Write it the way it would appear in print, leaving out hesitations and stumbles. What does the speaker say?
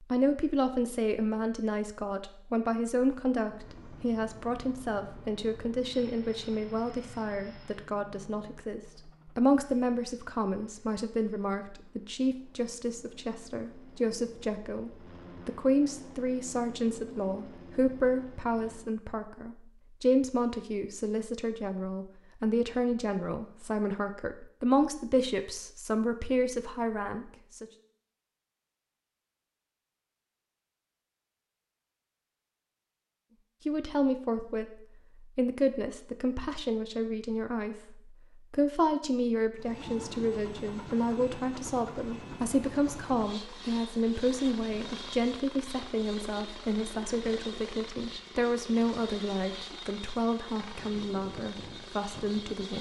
I know people often say a man denies God when by his own conduct he has brought himself into a condition in which he may well desire that God does not exist. Amongst the members of Commons might have been remarked the Chief Justice of Chester, Joseph Jekyll, the Queen's 3 Sergeants-at-Law, Hooper, Powis and Parker, James Montague, Solicitor General, and the Attorney General, Simon Harcourt. Amongst the bishops, some were peers of high rank, such You would tell me forthwith, in the goodness, the compassion which I read in your eyes. Confide to me your objections to religion, and I will try to solve them. As he becomes calm, he has an imposing way of gently resettling himself in his sacerdotal dignity. There was no other light than 12 half-cannon lager fastened to the wall.